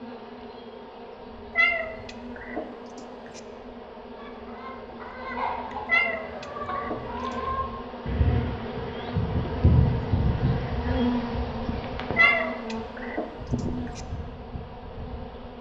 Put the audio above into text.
(no speech)